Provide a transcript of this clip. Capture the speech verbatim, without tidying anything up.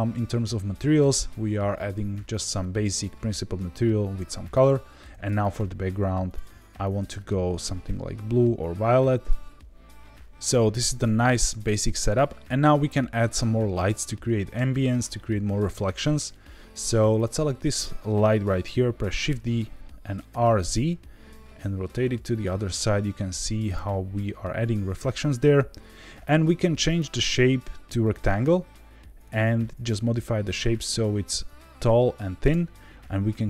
Um, in terms of materials, we are adding just some basic principled material with some color. And now for the background, I want to go something like blue or violet. So this is the nice basic setup. And now we can add some more lights to create ambience, to create more reflections. So let's select this light right here, press Shift D and R Z and rotate it to the other side. You can see how we are adding reflections there. And we can change the shape to rectangle and just modify the shape so it's tall and thin. And we can